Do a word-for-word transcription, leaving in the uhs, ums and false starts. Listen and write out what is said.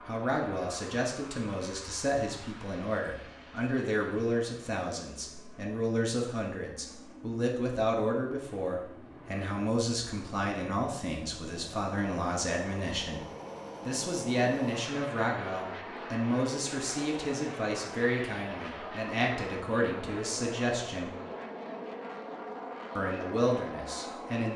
how Raguel suggested to Moses to set his people in order, under their rulers of thousands and rulers of hundreds, who lived without order before, and how Moses complied in all things with his father-in-law's admonition. This was the admonition of Raguel, and Moses received his advice very kindly, and acted according to his suggestion. For in the wilderness, and in